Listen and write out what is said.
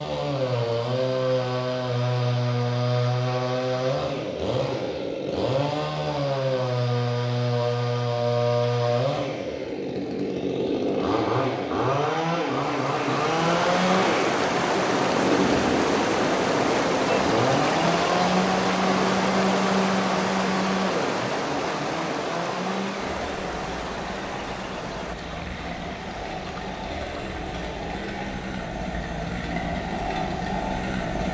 (no speech)